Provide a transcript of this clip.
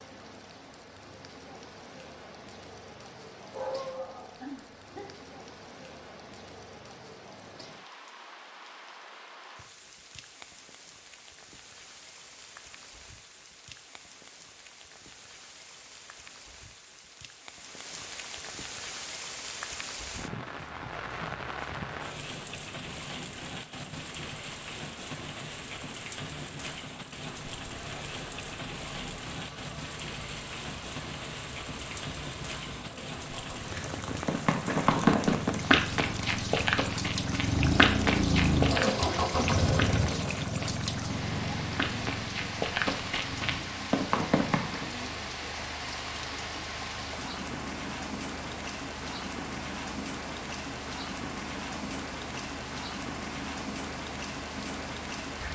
(no speech)